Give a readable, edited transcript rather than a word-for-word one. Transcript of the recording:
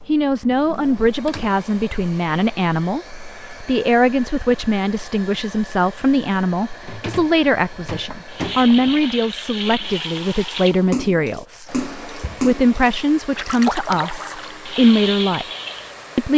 He knows no unbridgeable chasm between man and animal. The arrogance with which man distinguishes himself from the animal is a later acquisition. Our memory deals selectively with its later materials, with impressions which come to us in later life.